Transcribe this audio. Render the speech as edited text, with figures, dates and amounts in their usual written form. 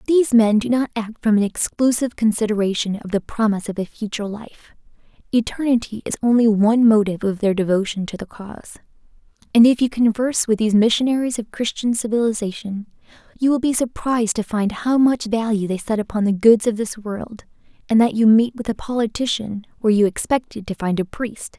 These men do not act from an exclusive consideration of the promise of a future life. Eternity is only one motive of their devotion to the cause. And if you converse with these missionaries of Christian civilization, you will be surprised to find how much value they set upon the goods of this world, and that you meet with a politician where you expected to find a priest.